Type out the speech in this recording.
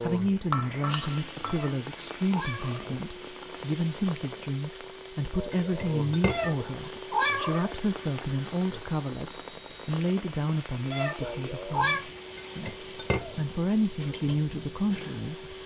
having eaten and drunk amidst the quiver of extreme contentment, given him his drink, and put everything in neat order, she wrapped herself in an old coverlet, and laid down upon the rug before the fire, and for anything she knew to the contrary,